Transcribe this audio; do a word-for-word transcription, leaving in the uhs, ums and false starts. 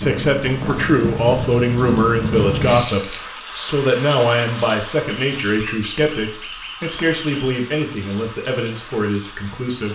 accepting for true all floating rumor and village gossip, so that now I am by second nature a true skeptic, and scarcely believe anything unless the evidence for it is conclusive.